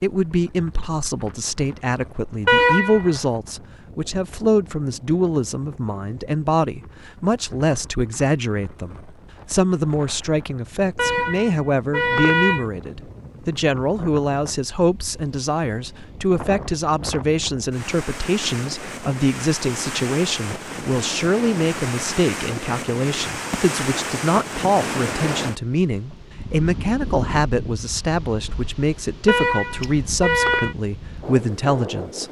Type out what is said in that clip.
It would be impossible to state adequately the evil results which have flowed from this dualism of mind and body, much less to exaggerate them. Some of the more striking effects may, however, be enumerated. The general who allows his hopes and desires to affect his observations and interpretations of the existing situation will surely make a mistake in calculation. Methods which did not call for attention to meaning. A mechanical habit was established which makes it difficult to read subsequently with intelligence.